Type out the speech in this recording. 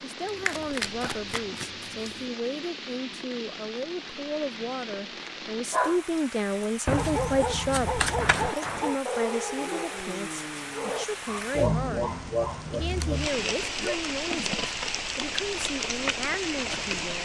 He still had on his rubber boots, so he waded into a little pool of water and was stooping down when something quite sharp picked him up by the seat of the pants and shook him very hard. He began to hear whispering noises, but he couldn't see any animals anywhere.